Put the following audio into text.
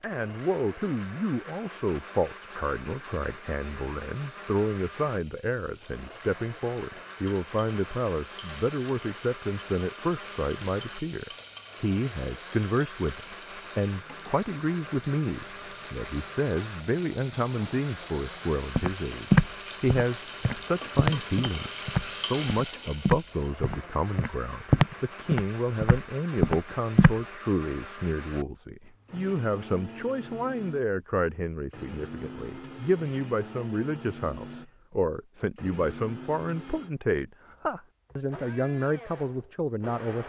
"And woe to you also, false cardinal," cried Anne Boleyn, throwing aside the arras and stepping forward. "You will find the palace better worth acceptance than at first sight might appear." He has conversed with us, and quite agrees with me, that he says very uncommon things for a squirrel of his age. He has such fine feelings, so much above those of the common ground. "The king will have an amiable consort truly," sneered Wolsey. "You have some choice wine there," cried Henry significantly, "given you by some religious house, or sent you by some foreign potentate. Ha!" Residents are young married couples with children not over